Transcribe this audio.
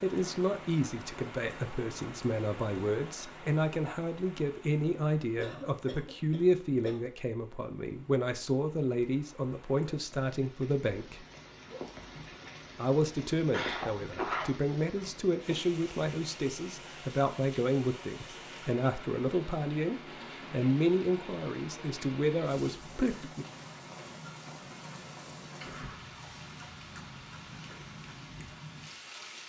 It is not easy to convey a person's manner by words, and I can hardly give any idea of the peculiar feeling that came upon me when I saw the ladies on the point of starting for the bank. I was determined, however, to bring matters to an issue with my hostesses about my going with them, and after a little parleying and many inquiries as to whether I was perfectly